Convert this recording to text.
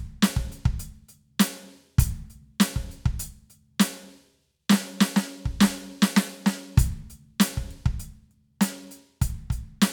(no speech)